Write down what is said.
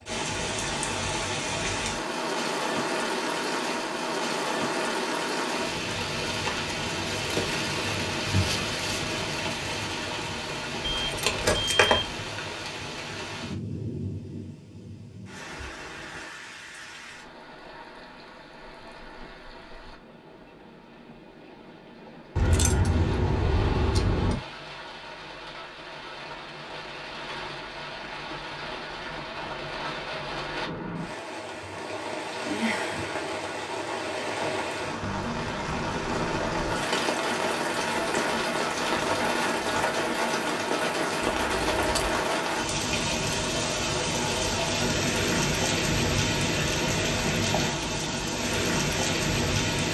(no speech)